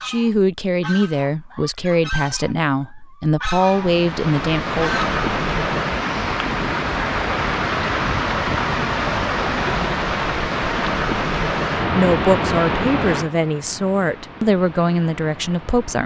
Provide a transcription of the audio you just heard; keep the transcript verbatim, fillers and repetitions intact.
She who had carried me there was carried past it now, and the pall waved in the damp cold. No books or papers of any sort. They were going in the direction of Pope's Arm.